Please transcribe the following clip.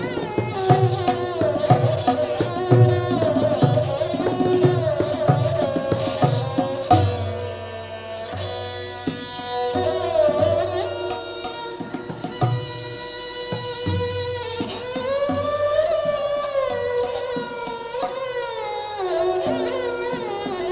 (no speech)